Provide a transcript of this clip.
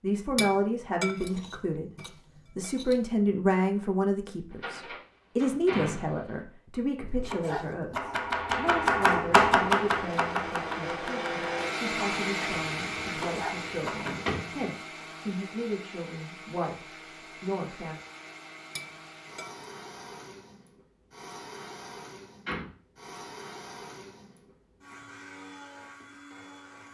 These formalities having been concluded, the superintendent rang for one of the keepers. It is needless, however, to recapitulate her oath. Let us wonder how the declaring she possibly signed his wife and children. Hence, he has neither children, wife, nor family.